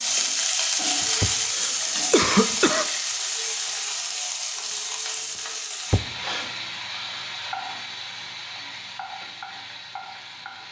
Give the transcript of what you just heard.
(no speech)